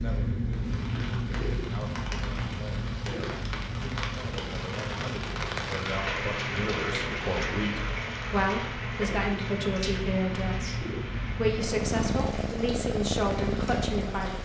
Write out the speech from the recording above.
Well, was that individual's email address? Were you successful? Releasing his shoulder and clutching it by the